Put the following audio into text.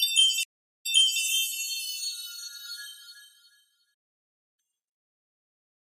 (no speech)